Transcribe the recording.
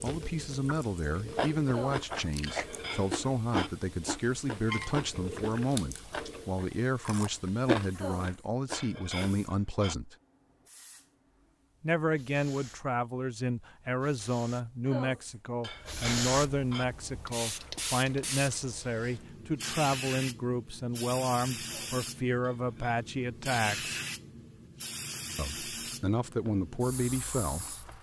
All the pieces of metal there, even their watch chains, felt so hot that they could scarcely bear to touch them for a moment, while the air from which the metal had derived all its heat was only unpleasant. Never again would travelers in Arizona, New Mexico, and northern Mexico find it necessary to travel in groups and well-armed for fear of Apache attacks. Enough that when the poor baby fell,